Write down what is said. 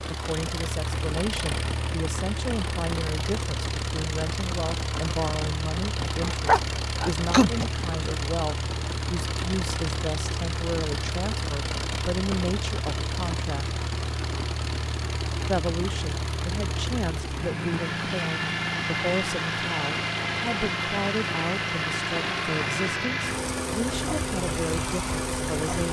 According to this explanation, the essential and primary difference between renting wealth and borrowing money at interest is not in the kind of wealth whose use is thus temporarily transferred, but in the nature of the contract. Revolution, it had chanced that wheat and corn, the horse and the cow, had been crowded out in the struggle for existence, we should have had a very different civilization.